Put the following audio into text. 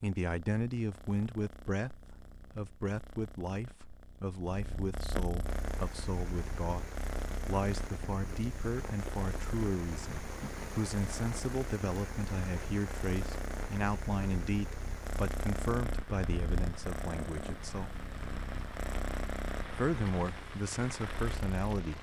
in the identity of wind with breath, of breath with life, of life with soul, of soul with God, lies the far deeper and far truer reason, whose insensible development I have here traced, in outline indeed, but confirmed by the evidence of language itself. Furthermore, the sense of personality